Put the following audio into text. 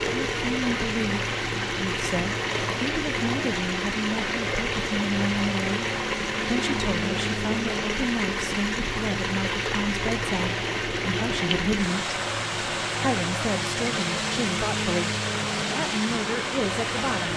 You're feeling relieved, Ruth said. You would have known her had you not heard her becoming along on the road. Then she told her she found the open knife stained with blood at Margaret Town's bedside, and how she had hidden it. Hiram said, stroking his chin thoughtfully, "That murder is at the bottom